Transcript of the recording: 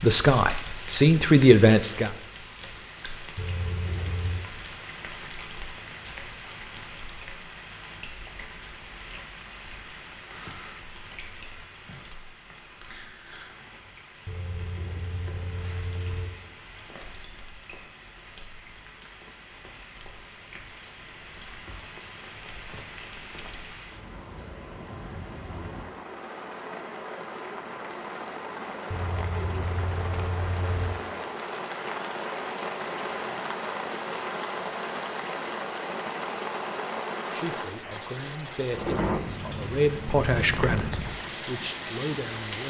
The sky, seen through the advanced gun. Chiefly of ground fair thickness of a red potash granite, which low down in the